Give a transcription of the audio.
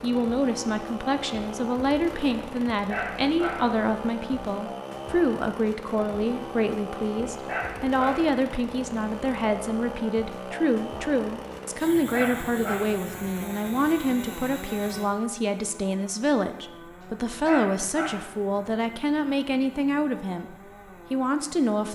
You will notice my complexion is of a lighter pink than that of any other of my people." "True," agreed Coralie, greatly pleased, and all the other Pinkies nodded their heads and repeated, "True, true." "He's come the greater part of the way with me, and I wanted him to put up here as long as he had to stay in this village. But the fellow is such a fool that I cannot make anything out of him. He wants to know if